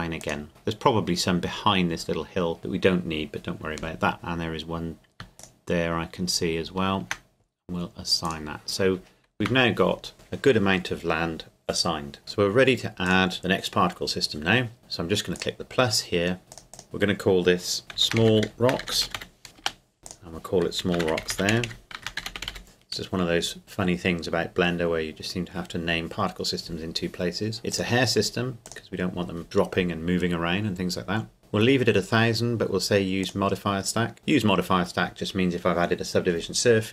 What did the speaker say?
again. There's probably some behind this little hill that we don't need, but don't worry about that. And there is one there I can see as well. We'll assign that. So we've now got a good amount of land assigned. So we're ready to add the next particle system now. So I'm just going to click the plus here. We're going to call this small rocks, and we'll call it small rocks there. It's just one of those funny things about Blender where you just seem to have to name particle systems in 2 places. It's a hair system because we don't want them dropping and moving around and things like that. We'll leave it at 1000, but we'll say use modifier stack. Use modifier stack just means if I've added a subdivision surface